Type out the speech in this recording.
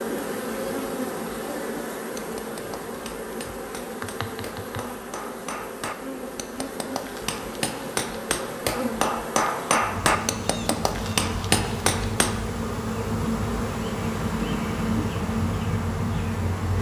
(no speech)